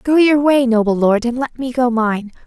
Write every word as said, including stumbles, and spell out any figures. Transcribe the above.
Go your way, noble lord, and let me go mine,